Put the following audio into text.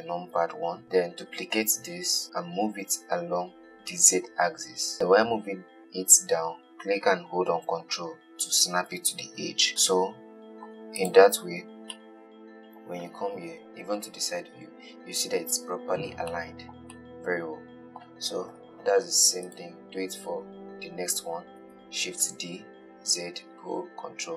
numbered one. Then duplicate this and move it along the Z axis. So while moving it down, click and hold on Ctrl to snap it to the edge. So in that way, when you come here, even to the side view, you see that it's properly aligned very well. So that's the same thing. Do it for the next one. Shift D, Z, go Ctrl